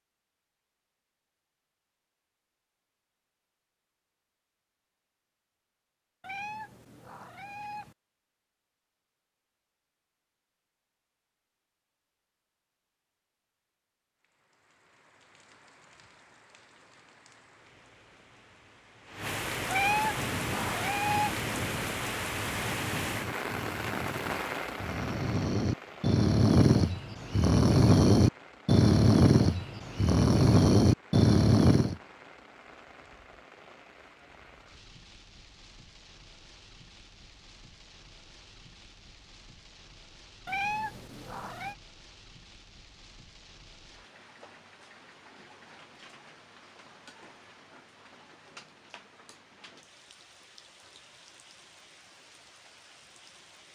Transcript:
(no speech)